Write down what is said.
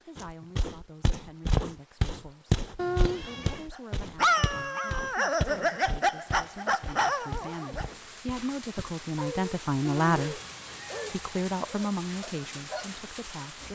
His eye only saw those of Henry Poindexter's horse, though the others were of an African and equally faces as most Englishman families. He had no difficulty in identifying the latter. He cleared out from among the acacias and took the path